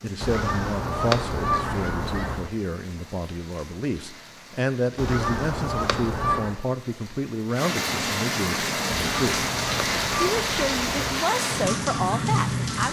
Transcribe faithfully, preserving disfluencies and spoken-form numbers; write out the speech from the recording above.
It is said that the law of falsehoods failure to cohere in the body of our beliefs, and that it is the essence of a truth to form part of the completely rounded system which is the truth. We assure you it was so for all facts.